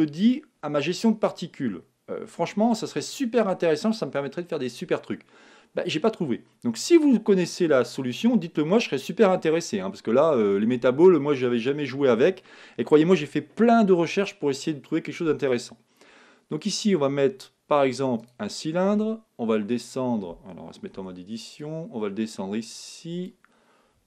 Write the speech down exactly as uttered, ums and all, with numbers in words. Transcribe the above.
dis à ma gestion de particules. Euh, franchement, ça serait super intéressant, ça me permettrait de faire des super trucs. Ben, j'ai pas trouvé. Donc si vous connaissez la solution, dites-le moi, je serais super intéressé. Hein, parce que là, euh, les métaboles, moi, je n'avais jamais joué avec. Et croyez-moi, j'ai fait plein de recherches pour essayer de trouver quelque chose d'intéressant. Donc ici, on va mettre, par exemple, un cylindre. On va le descendre. Alors, on va se mettre en mode édition. On va le descendre ici.